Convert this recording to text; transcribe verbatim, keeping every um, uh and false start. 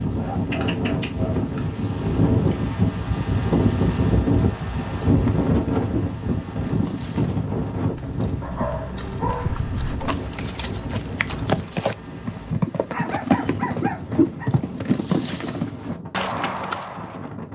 (no speech)